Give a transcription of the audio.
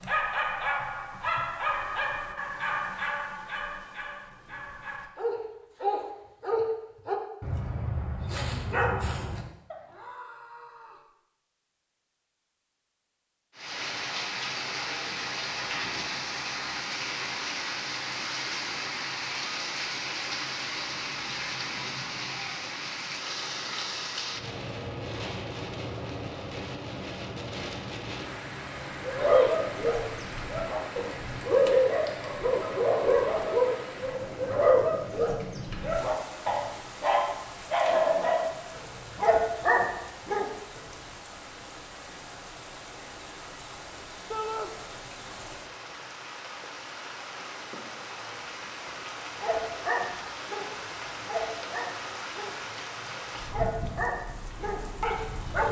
(no speech)